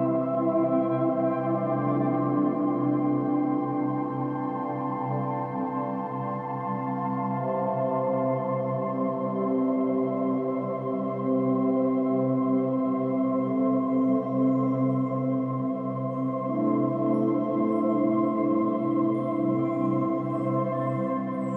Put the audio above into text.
(no speech)